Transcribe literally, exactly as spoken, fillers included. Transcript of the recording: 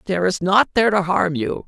Terror is not there to harm you.